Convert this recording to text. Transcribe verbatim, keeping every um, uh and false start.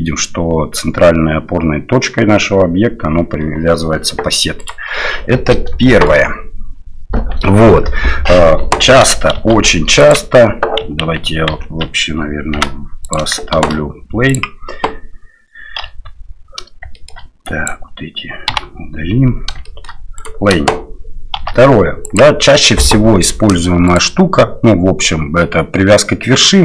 Видим, что центральной опорной точкой нашего объекта оно привязывается по сетке. Это первое. Вот. Часто, очень часто. Давайте я вообще, наверное, поставлю play. Так, вот эти удалим. Play. Второе. Да, чаще всего используемая штука, ну, в общем, это привязка к вершине.